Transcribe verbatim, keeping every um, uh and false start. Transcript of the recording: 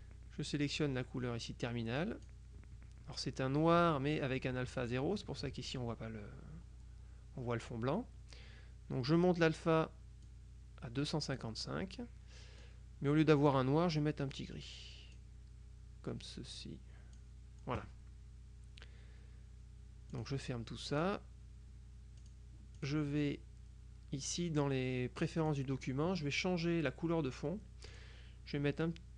Je sélectionne la couleur ici terminale. Alors c'est un noir mais avec un alpha zéro, c'est pour ça qu'ici on voit pas le on voit le fond blanc. Donc je monte l'alpha à deux cent cinquante-cinq, mais au lieu d'avoir un noir, je vais mettre un petit gris. Comme ceci. Voilà. Donc je ferme tout ça. Je vais ici dans les préférences du document, je vais changer la couleur de fond. Je vais mettre un